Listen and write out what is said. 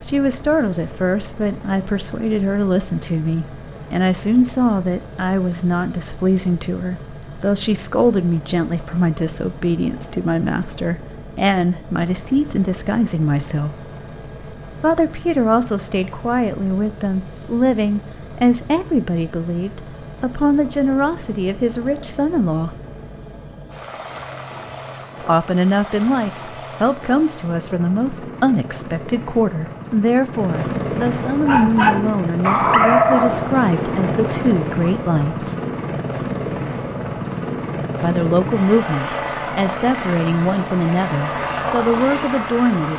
She was startled at first, but I persuaded her to listen to me, and I soon saw that I was not displeasing to her, though she scolded me gently for my disobedience to my master, and my deceit in disguising myself. Father Peter also stayed quietly with them, living, as everybody believed, upon the generosity of his rich son-in-law. Often enough in life, help comes to us from the most unexpected quarter. Therefore, the sun and the moon alone are not correctly described as the two great lights. By their local movement, as separating one from another, so the work of adornment